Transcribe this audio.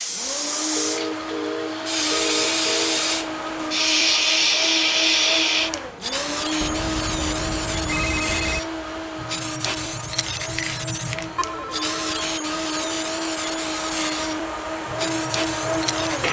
(no speech)